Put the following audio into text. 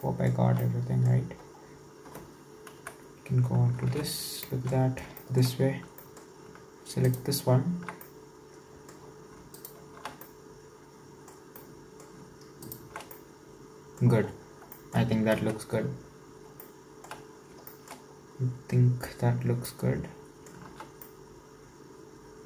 Hope I got everything right. You can go on to this, look at that, this way. Select this one. Good. I think that looks good. I think that looks good.